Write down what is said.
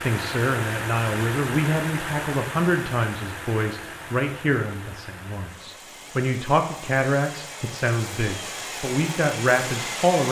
Thanks, sir, in that Nile River, we had him tackled 100 times as boys right here in the St. Lawrence. When you talk of cataracts, it sounds big, but we've got rapids all around